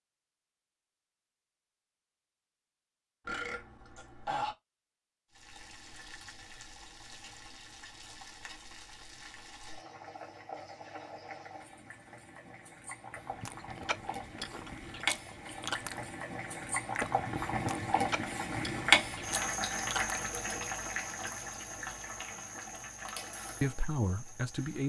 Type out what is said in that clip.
Of power as to be able